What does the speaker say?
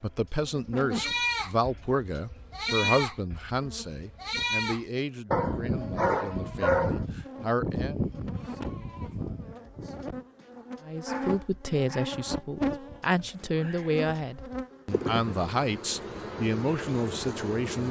But the peasant nurse Valpurga, her husband Hanse, and the aged grandmother in the family are eyes filled with tears as she spoke, and she turned away her head. On the heights, the emotional situation